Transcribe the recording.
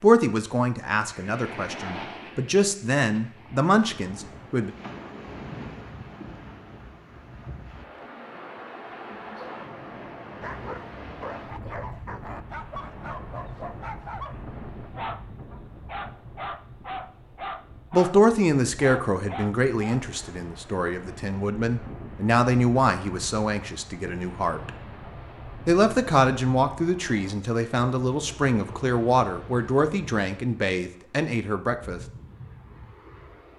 Dorothy was going to ask another question, but just then, the Munchkins, who had Both Dorothy and the Scarecrow had been greatly interested in the story of the Tin Woodman, and now they knew why he was so anxious to get a new heart. They left the cottage and walked through the trees until they found a little spring of clear water where Dorothy drank and bathed and ate her breakfast.